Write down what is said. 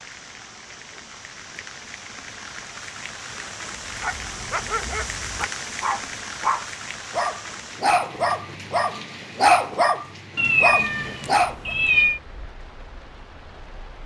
(no speech)